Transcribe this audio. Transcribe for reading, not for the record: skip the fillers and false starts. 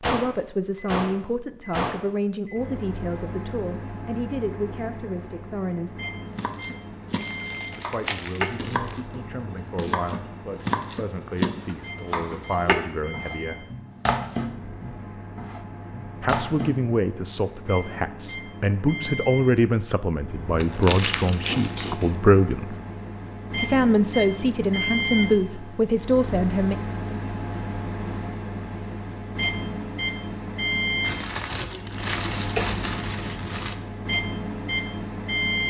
Roberts was assigned the important task of arranging all the details of the tour, and he did it with characteristic thoroughness. The fight was really trembling for a while, but presently it ceased, although the fire was growing heavier. Hats were giving way to soft felt hats, and boots had already been supplemented by broad, strong shoes called brogans. He found Monceux seated in a handsome booth with his daughter and her maid.